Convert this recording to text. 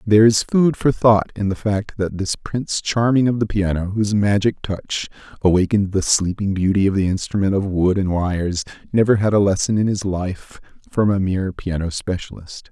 There is food for thought in the fact that this Prince Charming of the piano, whose magic touch awakened the sleeping beauty of the instrument of wood and wires, never had a lesson in his life from a mere piano specialist.